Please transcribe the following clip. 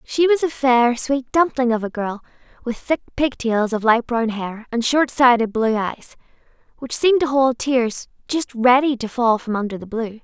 She was a fair, sweet dumpling of a girl, with thick pigtails of light brown hair and short-sighted blue eyes, which seemed to hold tears just ready to fall from under the blue.